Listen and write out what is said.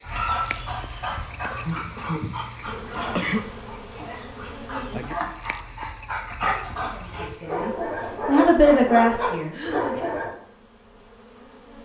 I get Let me see. So I have a bit of a graft here.